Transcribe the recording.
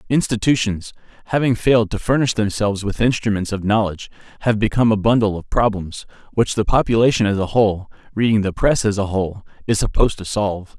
Institutions, having failed to furnish themselves with instruments of knowledge, have become a bundle of problems, which the population as a whole, reading the press as a whole, is supposed to solve.